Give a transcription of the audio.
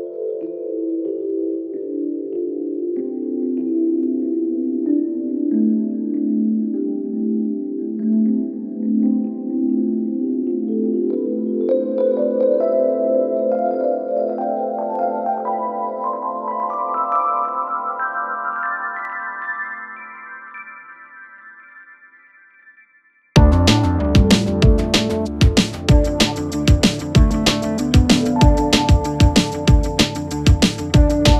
(no speech)